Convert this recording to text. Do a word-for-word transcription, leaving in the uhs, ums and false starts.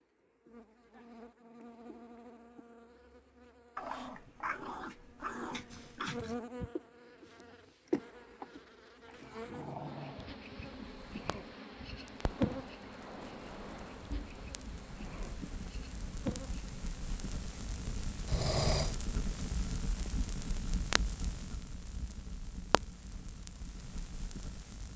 (no speech)